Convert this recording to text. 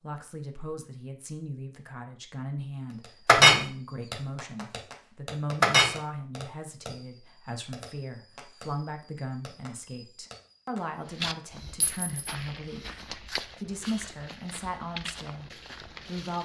Locksley deposed that he had seen you leave the cottage, gun in hand, in great commotion. That the moment you saw him, you hesitated, as from fear, flung back the gun, and escaped. Carlyle did not attempt to turn her from her belief. He dismissed her and sat on still, the revolver